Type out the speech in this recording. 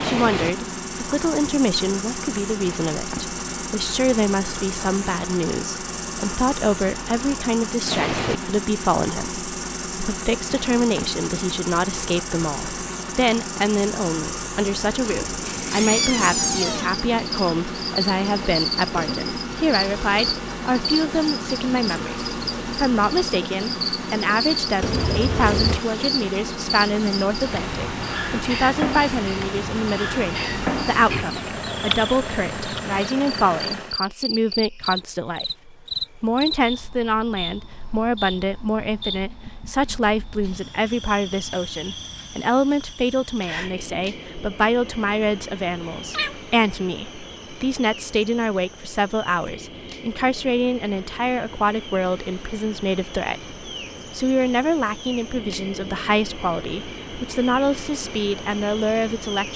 She wondered, with little intermission, what could be the reason of it, was sure there must be some bad news, and thought over every kind of distress that could have befallen him, with a fixed determination that he should not escape them all. Then, and then only, under such a roof, I might perhaps be as happy at home as I have been at Barton. Here, I replied, are a few of them that stick in my memory. If I'm not mistaken, an average depth of 8,200 meters was found in the North Atlantic, and 2,500 meters in the Mediterranean. The outcome, a double current, rising and falling, constant movement, constant life. More intense than on land, more abundant, more infinite, such life blooms in every part of this ocean. An element fatal to man, they say, but vital to myriads of animals, and to me. These nets stayed in our wake for several hours, incarcerating an entire aquatic world in prisons made of thread. So we were never lacking in provisions of the highest quality, which the Nautilus's speed and the allure of its electric